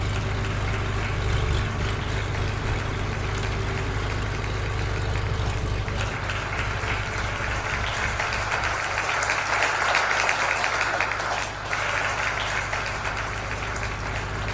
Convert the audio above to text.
(no speech)